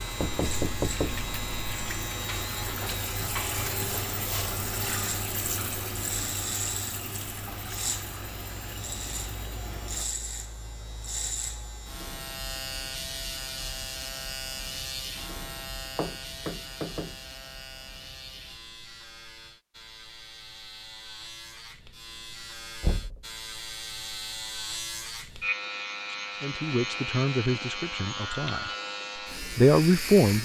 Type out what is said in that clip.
and to which the terms of his description apply. They are reformed